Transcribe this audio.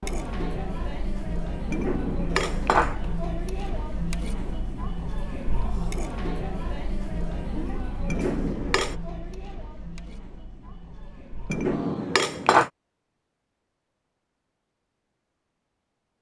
(no speech)